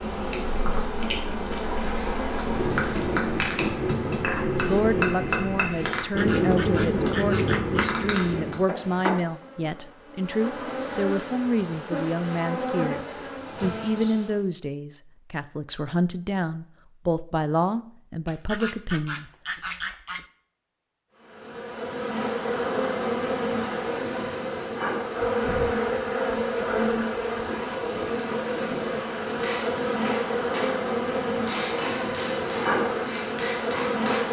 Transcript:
Lord Luxmore has turned out of its course the stream that works my mill. Yet, in truth, there was some reason for the young man's fears, since even in those days, Catholics were hunted down, both by law and by public opinion.